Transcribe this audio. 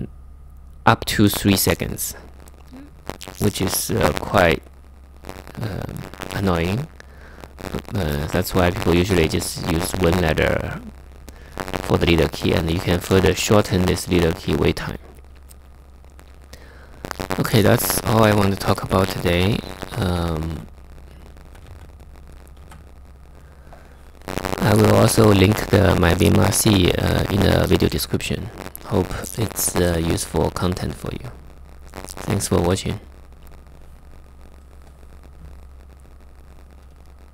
up to 3 seconds, which is quite annoying. That's why people usually just use 1 letter for the leader key, and you can further shorten this leader key wait time. Okay, that's all I want to talk about today. I will also link the MyBeamRC in the video description. Hope it's useful content for you. Thanks for watching.